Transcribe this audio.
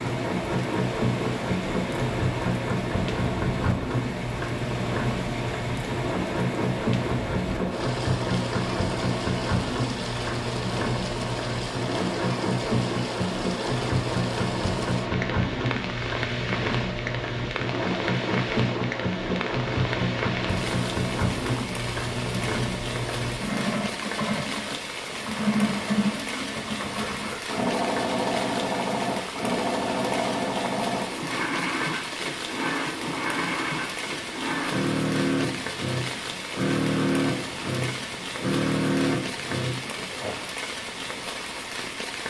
(no speech)